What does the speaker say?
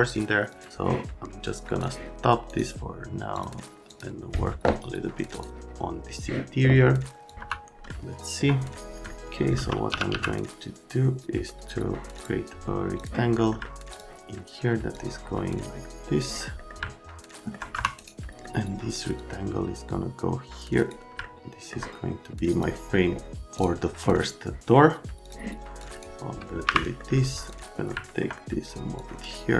in there. So I'm just gonna stop this for now and work a little bit on this interior. Let's see. Okay, so what I'm going to do is to create a rectangle in here that is going like this, and this rectangle is gonna go here. This is going to be my frame for the first door. So I'm gonna delete this, I'm gonna take this and move it here.